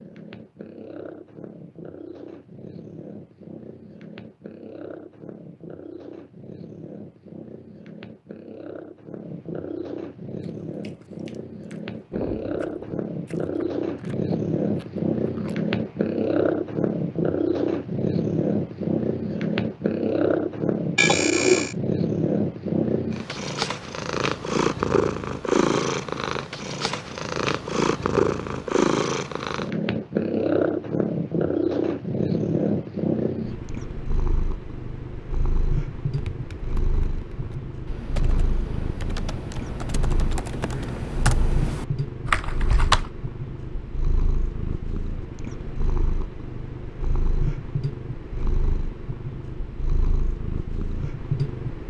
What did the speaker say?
(no speech)